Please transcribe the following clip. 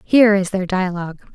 Here is their dialogue.